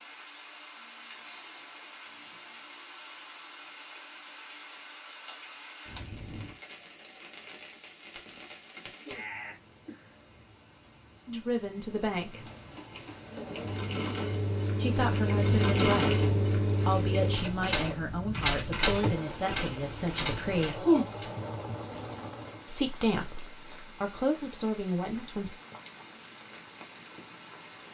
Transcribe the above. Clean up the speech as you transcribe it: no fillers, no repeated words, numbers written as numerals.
Driven to the bank. She thought her husband was right, albeit she might in her own heart deplore the necessity of such a decree. Seek damp. Are clothes absorbing wetness from